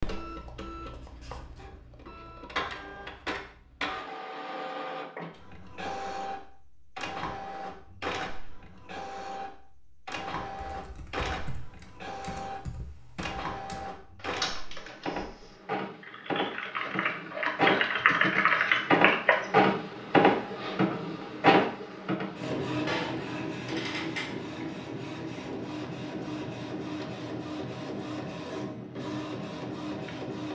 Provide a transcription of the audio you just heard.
(no speech)